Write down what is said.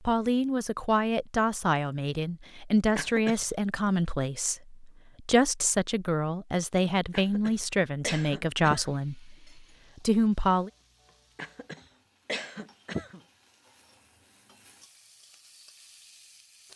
Pauline was a quiet, docile maiden, industrious and commonplace. Just such a girl as they had vainly striven to make of Jocelyn, to whom Pauline...